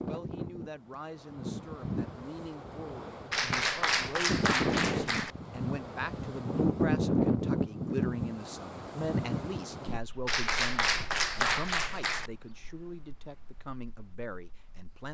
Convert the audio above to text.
Well, he knew that rise in the stirrup, that leaning forward, and his heart rose in his bosom and went back to the bluegrass of Kentucky glittering in the sun. Men at least Caswell could send out, and from the heights they could surely detect the coming of Berry and plenty.